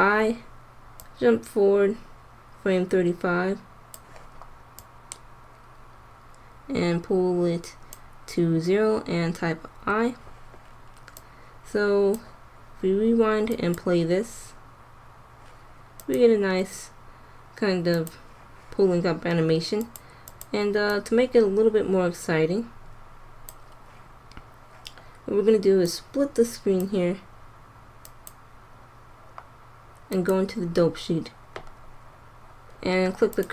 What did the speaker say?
I jump forward frame 35 and pull it to 0 and type I. So if we rewind and play this, we get a nice kind of pulling up animation. And to make it a little bit more exciting, what we're going to do is split the screen here and go into the dope sheet and click the